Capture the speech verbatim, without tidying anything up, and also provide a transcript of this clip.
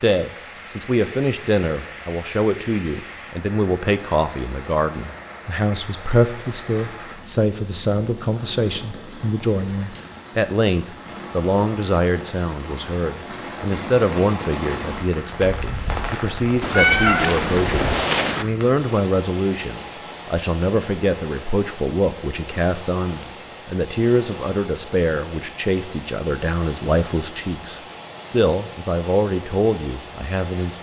Instead, since we have finished dinner, I will show it to you, and then we will take coffee in the garden. The house was perfectly still, save for the sound of conversation in the drawing room. At length, the long-desired sound was heard, and instead of one figure, as he had expected, he perceived that two were approaching. When he learned my resolution, I shall never forget the reproachful look which he cast on me, and the tears of utter despair which chased each other down his lifeless cheeks. Still, as I have already told you, I have an